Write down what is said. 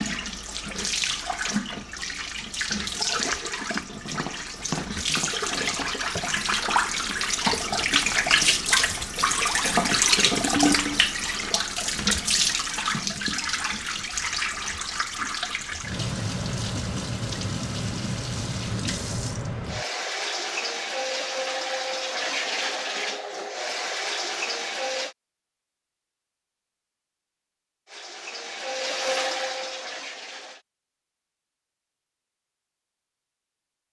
(no speech)